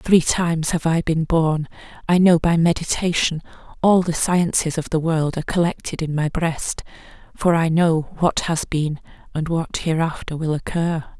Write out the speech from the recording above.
3 times have I been born. I know by meditation all the sciences of the world are collected in my breast, for I know what has been and what hereafter will occur.